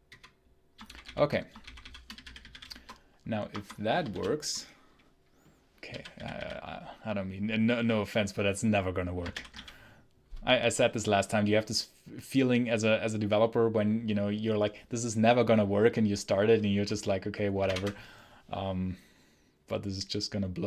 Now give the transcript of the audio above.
Okay. Now, if that works, okay, I don't mean, no offense, but that's never gonna work. I said this last time. You have this feeling as a developer when, you know, you're like, this is never gonna work, and you start it and you're just like, okay, whatever. But this is just gonna blow.